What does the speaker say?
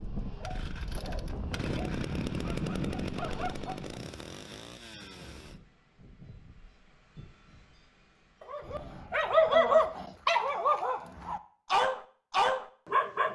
(no speech)